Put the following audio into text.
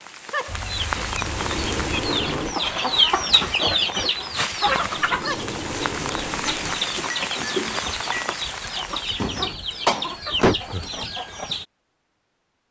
(no speech)